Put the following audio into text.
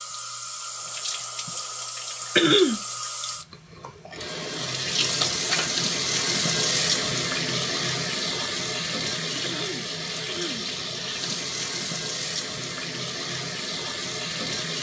(no speech)